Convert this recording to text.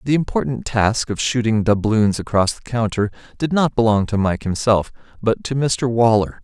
The important task of shooting doubloons across the counter did not belong to Mike himself, but to Mr. Waller.